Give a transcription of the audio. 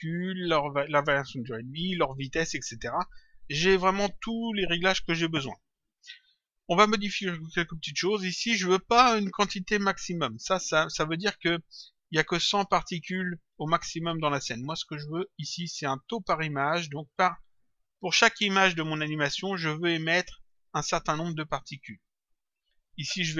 calcul, la variation de durée de vie, leur vitesse, etc. J'ai vraiment tous les réglages que j'ai besoin. On va modifier quelques petites choses. Ici, je veux pas une quantité maximum. Ça veut dire que il y a que 100 particules au maximum dans la scène. Moi, ce que je veux ici, c'est un taux par image. Donc, pour chaque image de mon animation, je veux émettre un certain nombre de particules. Ici, je